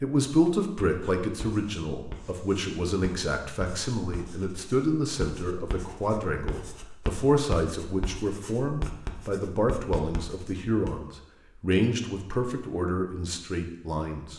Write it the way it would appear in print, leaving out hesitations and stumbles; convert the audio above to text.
It was built of brick like its original, of which it was an exact facsimile, and it stood in the center of a quadrangle, the four sides of which were formed by the bark dwellings of the Hurons, ranged with perfect order in straight lines.